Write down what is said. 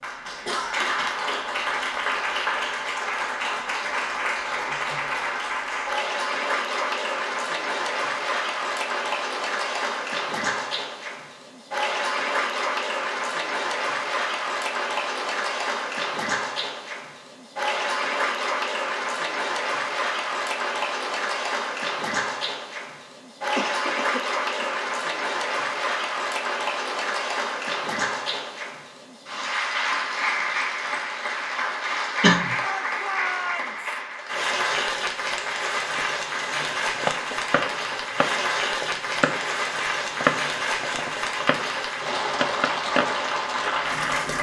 (no speech)